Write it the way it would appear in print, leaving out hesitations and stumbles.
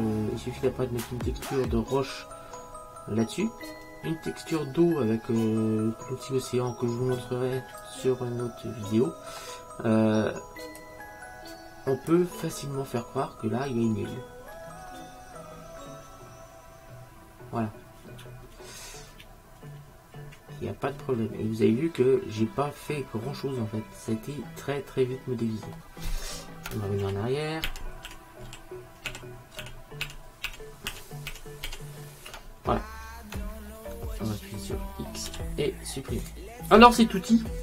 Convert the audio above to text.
Il suffit d'apparaître mettre une texture de roche là-dessus, une texture d'eau avec l'outil océan que je vous montrerai sur une autre vidéo. On peut facilement faire croire que là il y a une île. Voilà. Il n'y a pas de problème. Et vous avez vu que j'ai pas fait grand chose en fait. Ça a été très vite modélisé. On va revenir en arrière. Voilà. On va appuyer sur X et supprimer. Alors cet outil,